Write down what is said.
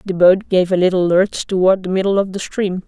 The boat gave a little lurch toward the middle of the stream.